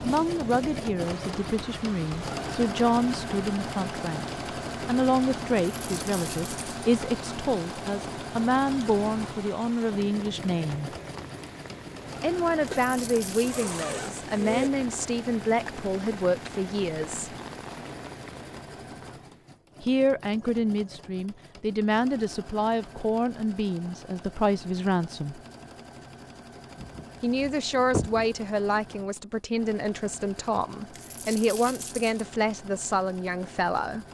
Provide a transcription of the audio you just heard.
Among the rugged heroes of the British Marines, Sir John stood in the front rank, and along with Drake, his relative, is extolled as a man born for the honour of the English name. In one of Bounderby's weaving mills, a man named Stephen Blackpool had worked for years. Here, anchored in midstream, they demanded a supply of corn and beans as the price of his ransom. He knew the surest way to her liking was to pretend an interest in Tom, and he at once began to flatter the sullen young fellow.